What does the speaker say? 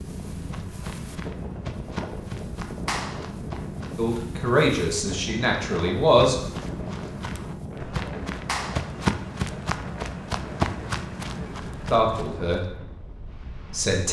Courageous as she naturally was, startled her, said